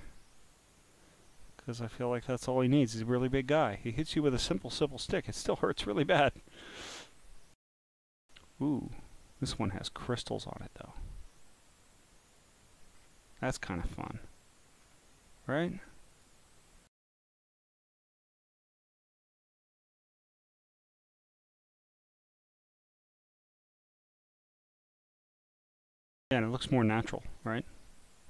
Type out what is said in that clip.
Because I feel like that's all he needs. He's a really big guy. He hits you with a simple stick. It still hurts really bad. Ooh, this one has crystals on it, though. That's kind of fun. Right? Yeah, and it looks more natural, right?